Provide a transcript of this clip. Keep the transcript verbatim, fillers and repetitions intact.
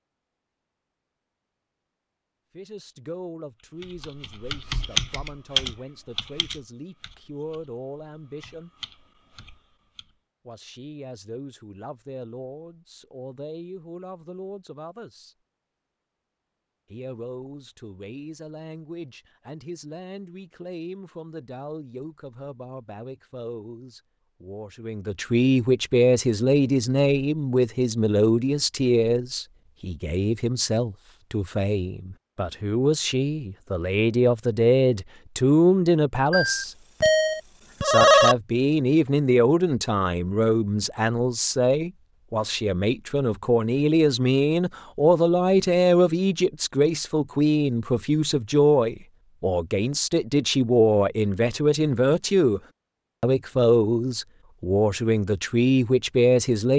Fittest goal of treason's race, the promontory whence the traitor's leap cured all ambition? Was she as those who love their lords, or they who love the lords of others? He arose to raise a language, and his land reclaim from the dull yoke of her barbaric foes, watering the tree which bears his lady's name with his melodious tears. He gave himself to fame. But who was she, the lady of the dead, tombed in a palace? Such have been even in the olden time, Rome's annals say. Was she a matron of Cornelia's mien, or the light air of Egypt's graceful queen, profuse of joy? Or gainst it did she war, inveterate in virtue, foes, watering the tree which bears his